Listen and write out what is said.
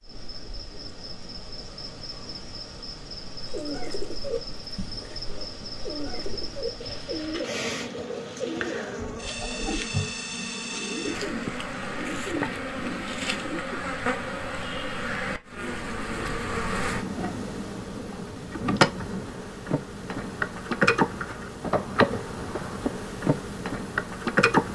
(no speech)